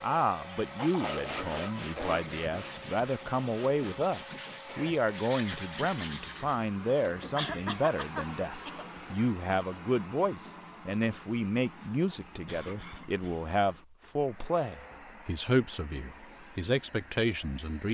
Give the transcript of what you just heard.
"Ah, but you, Redcomb," replied the ass, "rather come away with us. We are going to Bremen to find there something better than death. You have a good voice, and if we make music together, it will have full play." His hopes of you, his expectations and dreams